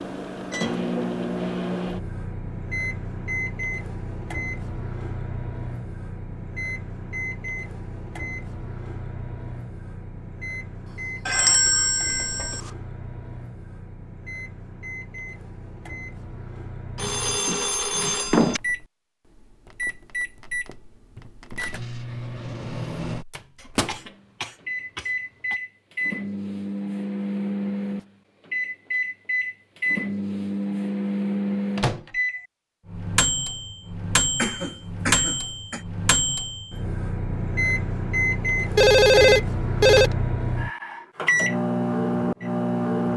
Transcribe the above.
(no speech)